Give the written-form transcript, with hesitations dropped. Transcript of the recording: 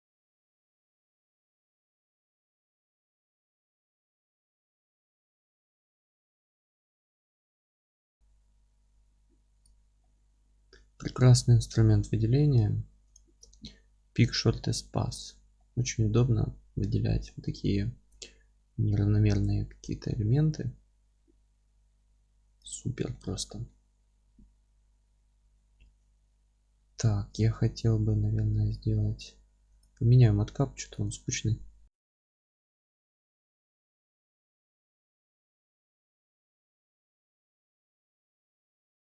Прекрасный инструмент выделения. Pick Shortest Path. Очень удобно выделять вот такие неравномерные какие-то элементы. Супер просто. Так, я хотел бы, наверное, сделать... Поменяю маткап, что-то он скучный.